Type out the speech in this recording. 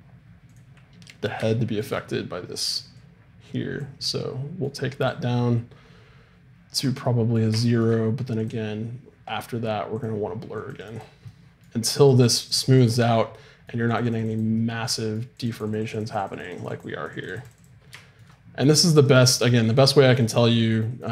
the head to be affected by this here. So we'll take that down to probably a 0, but then again, after that, we're going to want to blur again until this smooths out and you're not getting any massive deformations happening like we are here. And this is the best, again, the best way I can tell you